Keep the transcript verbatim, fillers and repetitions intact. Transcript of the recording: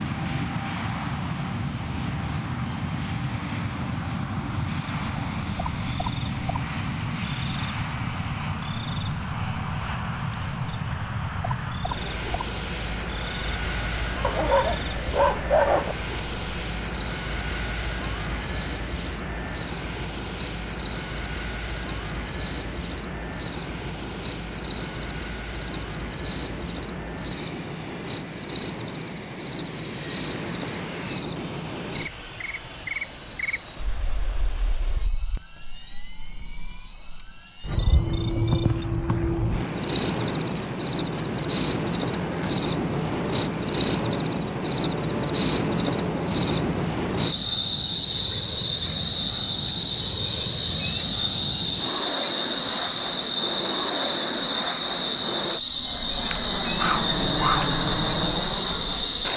(no speech)